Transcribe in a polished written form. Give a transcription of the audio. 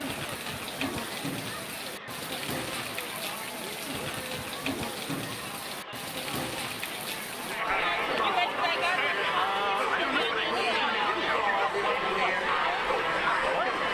(no speech)